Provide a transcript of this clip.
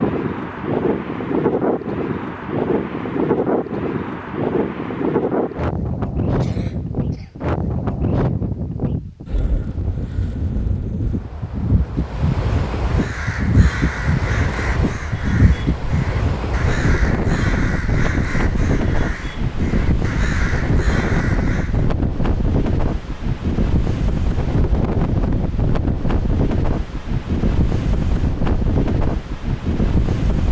(no speech)